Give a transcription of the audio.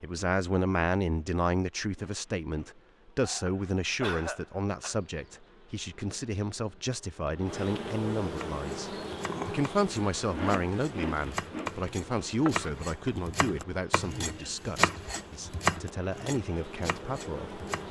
It was as when a man, in denying the truth of a statement, does so with an assurance that on that subject he should consider himself justified in telling any number of lies. I can fancy myself marrying an ugly man, but I can fancy also that I could not do it without something of disgust, to tell her anything of Count Pateroff.